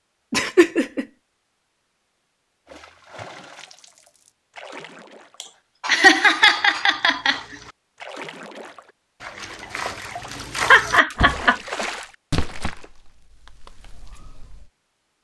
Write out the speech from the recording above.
(no speech)